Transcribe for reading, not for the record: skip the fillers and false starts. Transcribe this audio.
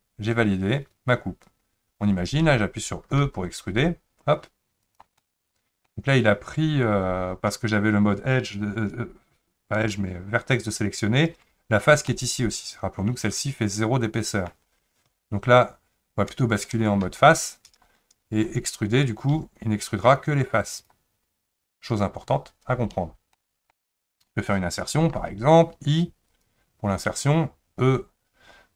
j'ai validé ma coupe. On imagine, là j'appuie sur E pour extruder, hop. Donc là il a pris, parce que j'avais le mode Edge, pas Edge mais Vertex de sélectionner, la face qui est ici aussi. Rappelons-nous que celle-ci fait 0 d'épaisseur. Donc là, on va plutôt basculer en mode face, et extruder, du coup, il n'extrudera que les faces. Chose importante à comprendre. Je peux faire une insertion, par exemple, I, pour l'insertion, E,